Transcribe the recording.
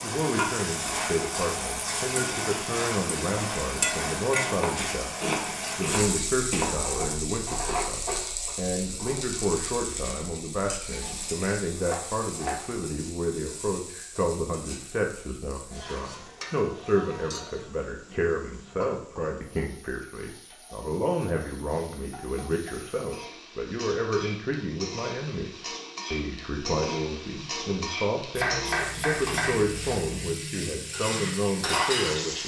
Before returning to the state apartment, Henry took a turn on the ramparts on the north side of the town, between the Curfew Tower and the Winchester Tower, and lingered for a short time on the bastion, commanding that part of the acclivity where the approach, called the 100 Steps, was now confined. No servant ever took better care of himself, cried the king fiercely. Not alone have you wronged me to enrich yourself, but you are ever intriguing with my enemies. Age, replied Wolsey, in the soft and deprecatory tone which she had seldom known to fail with